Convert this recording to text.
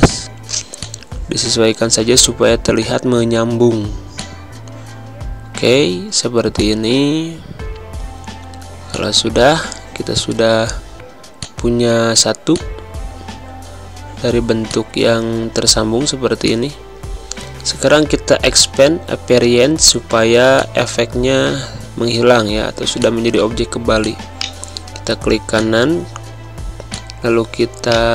Disesuaikan saja supaya terlihat menyambung. Oke, seperti ini. Kalau kita sudah punya satu dari bentuk yang tersambung seperti ini. Sekarang kita expand appearance supaya efeknya menghilang ya, atau sudah menjadi objek kembali. Kita klik kanan, lalu kita